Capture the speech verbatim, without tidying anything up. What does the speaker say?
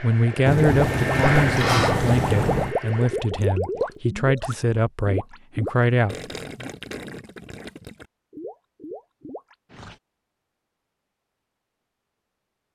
When we gathered up the corners of his blanket and lifted him, he tried to sit upright and cried out.